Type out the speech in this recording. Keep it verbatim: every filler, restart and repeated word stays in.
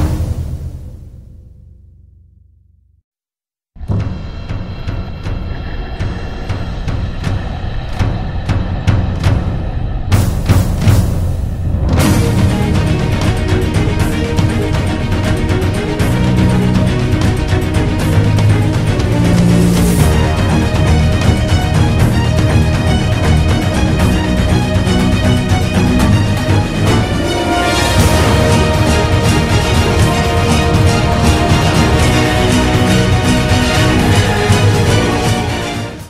(no speech)